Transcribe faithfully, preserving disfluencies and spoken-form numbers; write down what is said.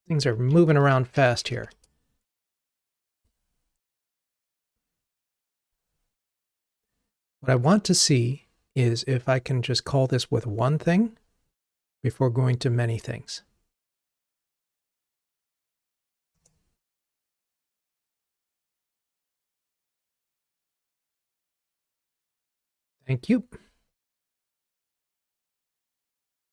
Things are moving around fast here. What I want to see is if I can just call this with one thing before going to many things. Thank you.